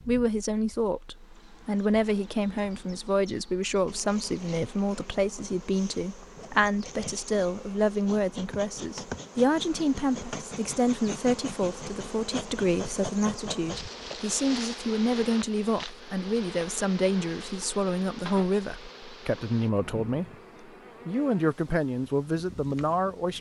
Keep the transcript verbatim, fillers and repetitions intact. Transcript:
We were his only thought, and whenever he came home from his voyages we were sure of some souvenir from all the places he had been to, and, better still, of loving words and caresses. The Argentine pampas extend from the thirty-fourth to the fortieth degree of southern latitude. He seemed as if he were never going to leave off, and really there was some danger of his swallowing up the whole river. Captain Nemo told me. You and your companions will visit the Manar oyster